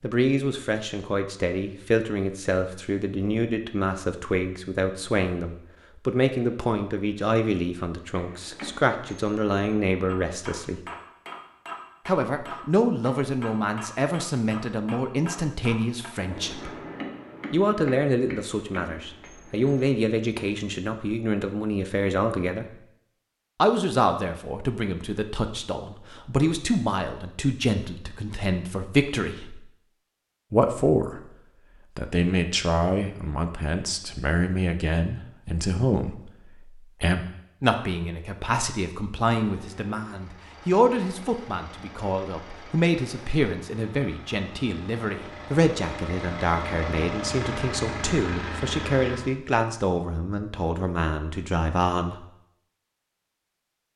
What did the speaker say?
The breeze was fresh and quite steady, filtering itself through the denuded mass of twigs without swaying them, but making the point of each ivy leaf on the trunks scratch its underlying neighbour restlessly. However, no lovers in romance ever cemented a more instantaneous friendship. You ought to learn a little of such matters. A young lady of education should not be ignorant of money affairs altogether. I was resolved, therefore, to bring him to the touchstone, but he was too mild and too gentle to contend for victory. What for? That they may try a month hence to marry me again, and to whom? Not being in a capacity of complying with his demand, he ordered his footman to be called up, who made his appearance in a very genteel livery. The red-jacketed and dark-haired maiden seemed to think so too, for she carelessly glanced over him and told her man to drive on.